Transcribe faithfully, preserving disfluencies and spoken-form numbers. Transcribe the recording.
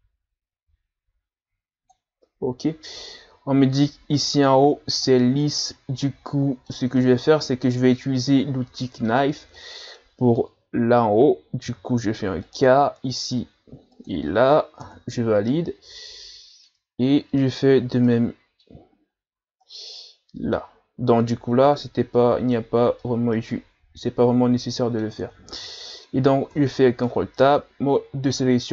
Ok. On me dit ici en haut, c'est lisse. Du coup, ce que je vais faire, c'est que je vais utiliser l'outil Knife pour là en haut. Du coup, je fais un K ici et là. Je valide. Et je fais de même là. Donc du coup là, c'était pas, il n'y a pas vraiment eu, c'est pas vraiment nécessaire de le faire. Et donc je fais contrôle tab, mode de sélection.